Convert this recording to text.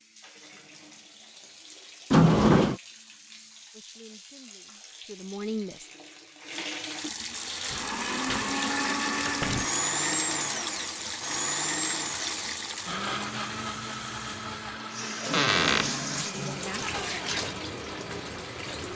which leads dimly through the morning mist.